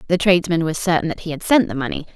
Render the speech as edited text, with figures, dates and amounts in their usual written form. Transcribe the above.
The tradesman was certain that he had sent the money,